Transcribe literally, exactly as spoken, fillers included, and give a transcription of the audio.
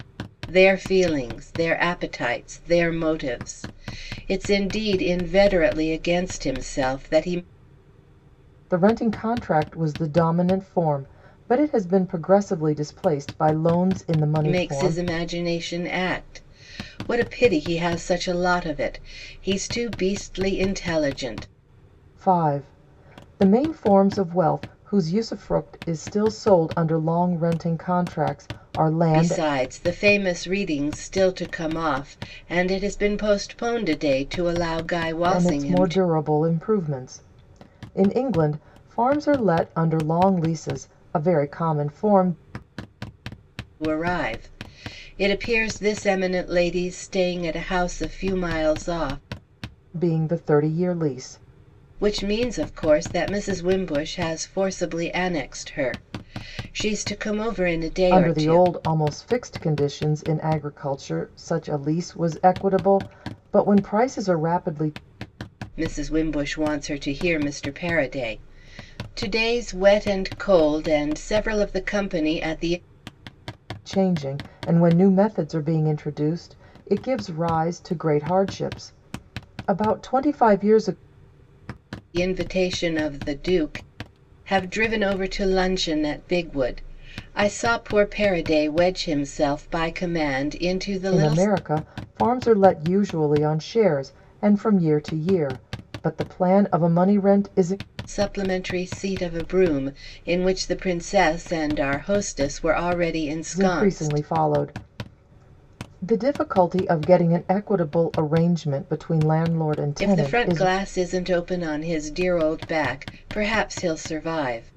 their feelings, their appetites, their motives. It's indeed inveterately against himself that he... The renting contract was the dominant form, but it has been progressively displaced by loans in the money makes form. His imagination act. What a pity he has such a lot of it. He's too beastly intelligent. five. The main forms of wealth whose usufruct is still sold under long renting contracts are land... Besides, the famous reading's still to come off, and it has been postponed a day to allow Guy Walsingham... and its more durable improvements. In England, farms are let under long leases, a very common form... to arrive. It appears this eminent lady's staying at a house a few miles off... being the thirty-year lease. Which means, of course, that Missus Wimbush has forcibly annexed her. She's to come over in a day or two. Under the old, almost fixed conditions in agriculture, such a lease was equitable, but when prices are rapidly... Missus Wimbush wants her to hear Mister Paraday. Today's wet and cold, and several of the company at the... changing, and when new methods are being introduced, it gives rise to great hardships. About twenty-five years ago, the invitation of the Duke, have driven over to luncheon at Bigwood. I saw poor Paraday wedge himself by command into the little... In America, farms are let usually on shares and from year to year, but the plan of a money rent is a supplementary seat of a broom in which the princess and our hostess were already ensconced. Increasingly followed. The difficulty of getting an equitable arrangement between landlord and tenant... If the front is glass isn't open on his dear old back, perhaps he'll survive.